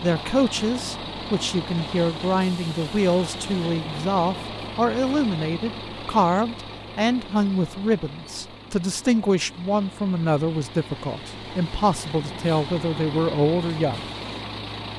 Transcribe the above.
Their coaches, which you can hear grinding the wheels 2 leagues off, are illuminated, carved, and hung with ribbons. To distinguish one from another was difficult. Impossible to tell whether they were old or young.